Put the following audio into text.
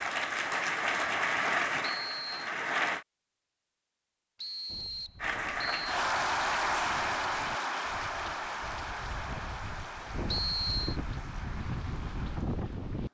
(no speech)